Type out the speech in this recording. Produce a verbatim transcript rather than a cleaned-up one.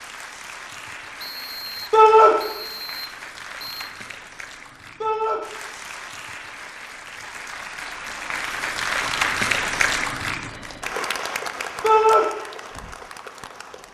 (no speech)